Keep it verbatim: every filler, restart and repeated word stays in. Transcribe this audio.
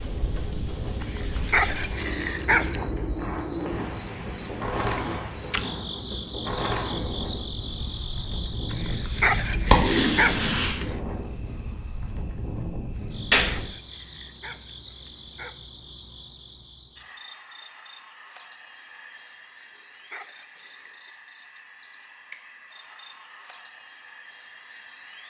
(no speech)